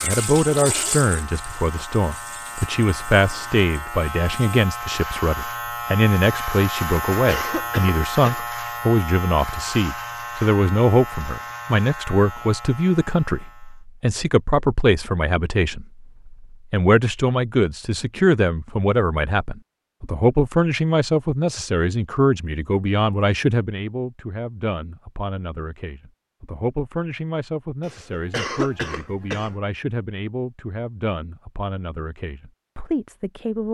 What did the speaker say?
We had a boat at our stern just before the storm, but she was fast staved by dashing against the ship's rudder, and in the next place she broke away, and either sunk or was driven off to sea, so there was no hope from her. My next work was to view the country, and seek a proper place for my habitation, and where to store my goods to secure them from whatever might happen. But the hope of furnishing myself with necessaries encouraged me to go beyond what I should have been able to have done upon another occasion. The hope of furnishing myself with necessaries encouraged me to go beyond what I should have been able to have done upon another occasion. Completes the capable